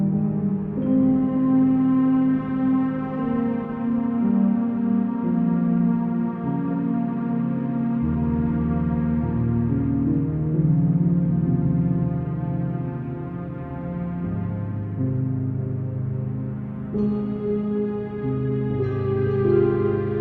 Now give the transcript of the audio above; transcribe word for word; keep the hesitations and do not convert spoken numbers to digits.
(no speech)